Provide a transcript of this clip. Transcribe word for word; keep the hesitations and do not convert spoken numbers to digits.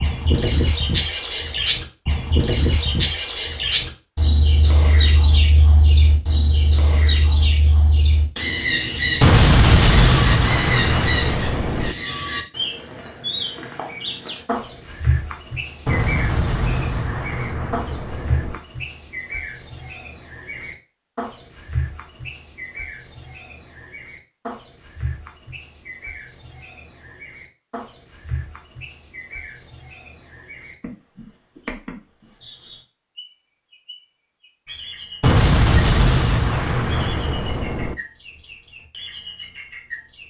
(no speech)